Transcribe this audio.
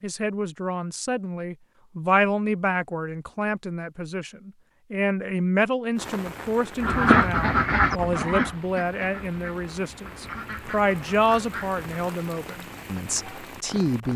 His head was drawn suddenly, violently backward, and clamped in that position, and a metal instrument forced into his mouth while his lips bled in their resistance, pried jaws apart and held them open. T